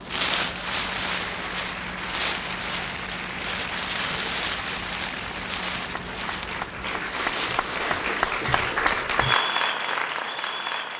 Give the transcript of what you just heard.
(no speech)